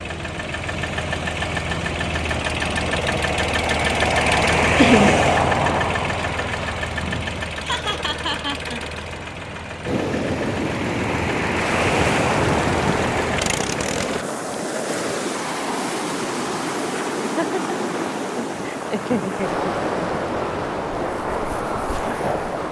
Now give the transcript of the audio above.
(no speech)